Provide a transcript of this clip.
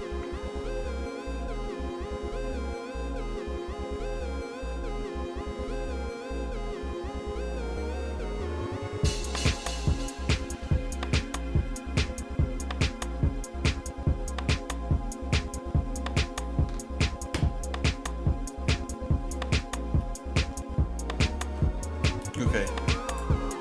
Okay.